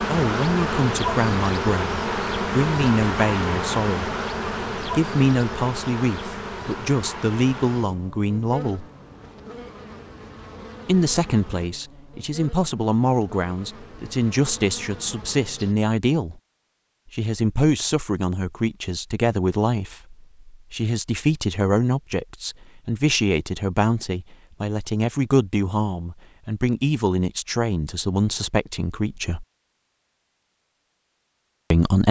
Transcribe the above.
Oh, when you come to crown my brow, bring me no bay nor sorrel, give me no parsley wreath, but just the legal long green laurel. In the second place, it is impossible on moral grounds that injustice should subsist in the ideal. She has imposed suffering on her creatures together with life. She has defeated her own objects, and vitiated her bounty by letting every good do harm, and bring evil in its train to some unsuspecting creature. On